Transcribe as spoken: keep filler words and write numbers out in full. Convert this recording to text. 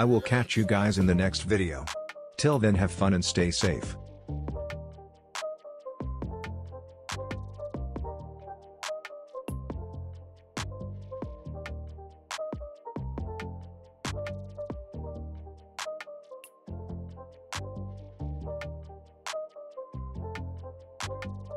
I will catch you guys in the next video. Till then, have fun and stay safe.